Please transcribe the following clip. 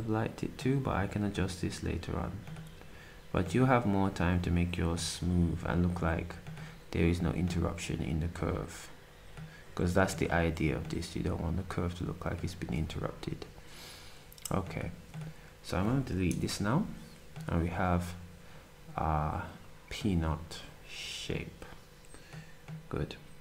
light it too, but I can adjust this later on. But you have more time to make yours smooth and look like there is no interruption in the curve, because that's the idea of this. You don't want the curve to look like it's been interrupted. Okay, so I'm going to delete this now, and we have a peanut shape. Good.